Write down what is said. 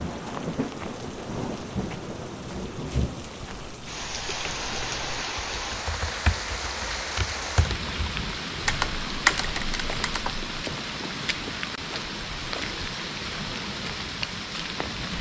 (no speech)